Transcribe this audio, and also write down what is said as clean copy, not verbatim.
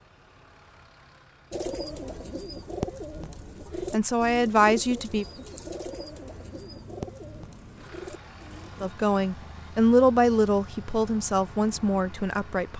And so I advise you to be going, and little by little he pulled himself once more to an upright